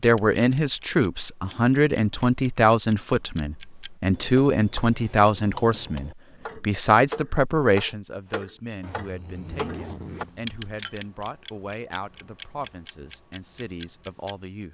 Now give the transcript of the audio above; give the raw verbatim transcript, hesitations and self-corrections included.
there were in his troops a hundred and twenty thousand footmen, and two and twenty thousand horsemen, besides the preparations of those men who had been taken, and who had been brought away out of the provinces and cities of all the youth.